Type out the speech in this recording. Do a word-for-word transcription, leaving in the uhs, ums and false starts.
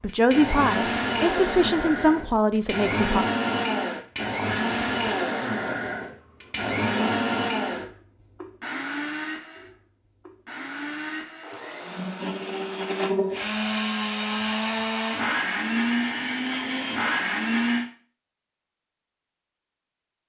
Josie Pye, if deficient in some qualities that make her popular.